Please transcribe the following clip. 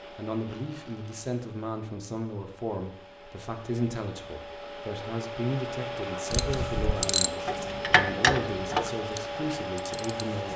and on the belief in the descent of man from some lower form, the fact is intelligible, for it has been detected in several of the lower animals, and in oral days it served exclusively to aid the males